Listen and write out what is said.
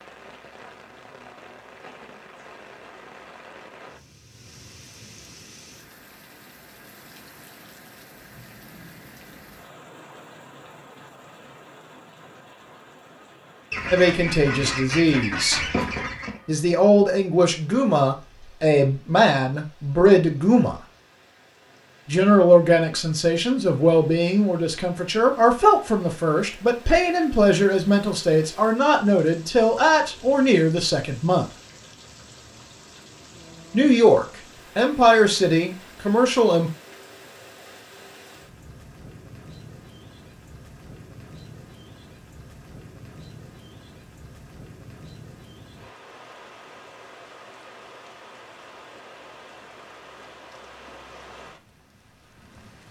Of a contagious disease. Is the Old English guma a man, brid guma? General organic sensations of well-being or discomfiture are felt from the first, but pain and pleasure as mental states are not noted till at or near the second month. New York, Empire City, commercial